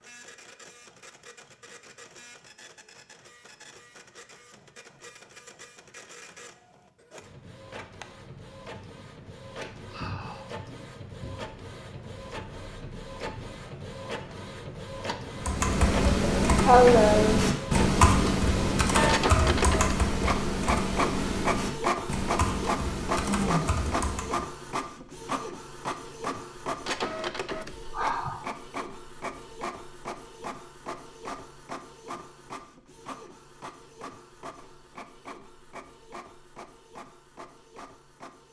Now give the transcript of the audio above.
Hello.